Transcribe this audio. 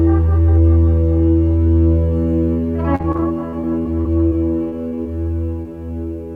(no speech)